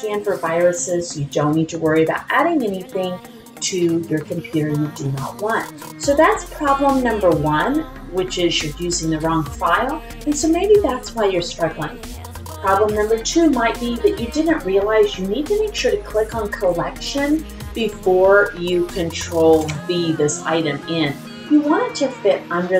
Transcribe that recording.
scan for viruses. You don't need to worry about adding anything to your computer you do not want. So that's problem number one, which is you're using the wrong file, and so maybe that's why you're struggling. Problem number two might be that you didn't realize you need to make sure to click on collection before you Control V this item in. You want it to fit under